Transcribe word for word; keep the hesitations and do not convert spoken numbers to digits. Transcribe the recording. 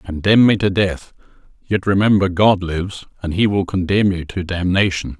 condemn me to death. Yet remember God lives, and he will condemn you to damnation.